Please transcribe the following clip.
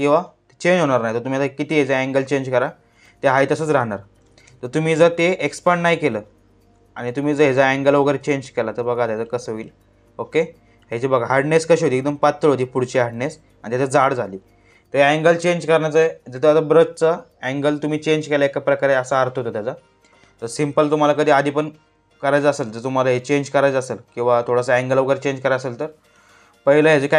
किंवा चेंज होणार नाही. तर तुम्ही आता किती याचा अँगल चेंज करा ते आहे तसंच राहणार. तर तुम्ही जर ते एक्सपांड नाही केलं आणि तुम्ही जर ह्याचा अँगल वगैरे चेंज केला तर बघा त्याचं कसं होईल. ओके, ह्याची बघा हार्डनेस कशी होती, एकदम पातळ होती पुढची हार्डनेस आणि त्याचं जाड झाली. तर अँगल चेंज करण्याचं जर आता ब्रशचा अँगल तुम्ही चेंज केला एका प्रकारे असा अर्थ होतो त्याचा. तर सिम्पल तुम्हाला कधी आधी पण करायचं असेल, जर तुम्हाला हे चेंज करायचं असेल किंवा थोडासा अँगल वगैरे चेंज करायचं असेल तर पहिलं ह्याचे काय